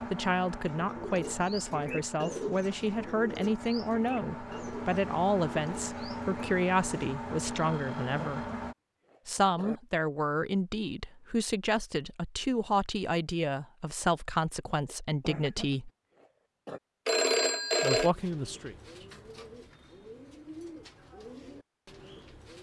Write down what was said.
The child could not quite satisfy herself whether she had heard anything or no, but at all events, her curiosity was stronger than ever. Some there were, indeed, who suggested a too haughty idea of self-consequence and dignity. I was walking in the street.